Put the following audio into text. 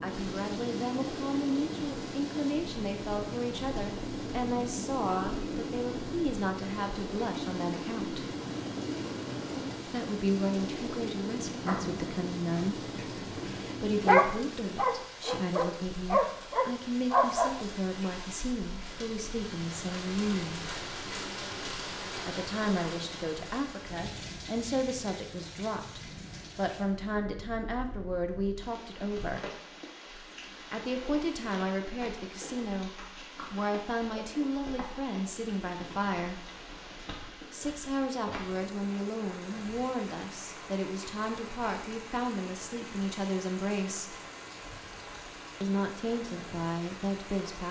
I congratulated them upon the mutual inclination they felt for each other, and I saw that they were pleased not to have to blush on that account. That would be running too great a risk, answered the cunning nun. But if you approve of it, she added with me, I can make you sleep with her at my casino, for we sleep in the same room. At the time I wished to go to Africa, and so the subject was dropped. But from time to time afterward, we talked it over. At the appointed time, I repaired to the casino, where I found my two lovely friends sitting by the fire. 6 hours afterwards, when the alarm warned us that it was time to part, we found them asleep in each other's embrace. It was not tainted by that base